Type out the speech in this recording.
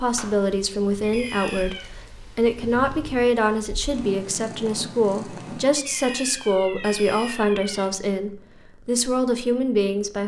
possibilities from within outward, and it cannot be carried on as it should be except in a school, just such a school as we all find ourselves in, this world of human beings by